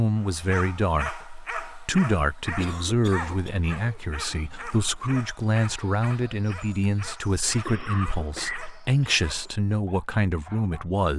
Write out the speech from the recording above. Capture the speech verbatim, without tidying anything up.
room was very dark, too dark to be observed with any accuracy, though Scrooge glanced round it in obedience to a secret impulse, anxious to know what kind of room it was.